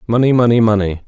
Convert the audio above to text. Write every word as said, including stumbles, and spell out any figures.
Money, money, money.